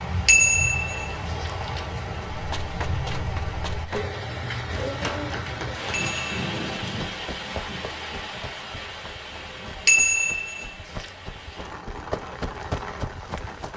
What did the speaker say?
(no speech)